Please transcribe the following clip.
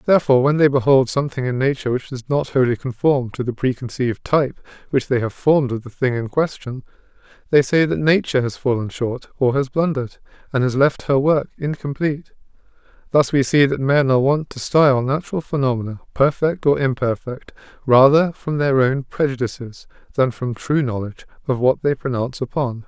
Therefore, when they behold something in nature which does not wholly conform to the preconceived type which they have formed of the thing in question, they say that nature has fallen short, or has blundered, and has left her work incomplete. Thus we see that men are wont to style natural phenomena, perfect or imperfect, rather from their own prejudices than from true knowledge of what they pronounce upon.